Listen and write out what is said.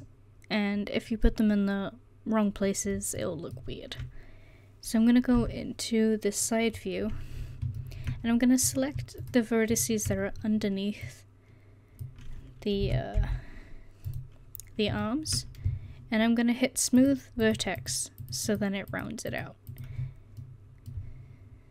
and if you put them in the wrong places, it'll look weird. So I'm going to go into the side view, and I'm going to select the vertices that are underneath the arms, and I'm going to hit smooth vertex so then it rounds it out.